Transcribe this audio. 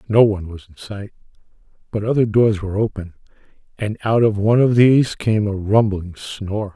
No one was in sight, but other doors were open, and out of one of these came a rumbling snore.